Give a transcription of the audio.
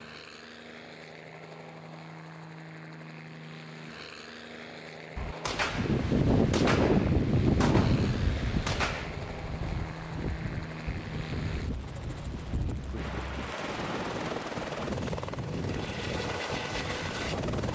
(no speech)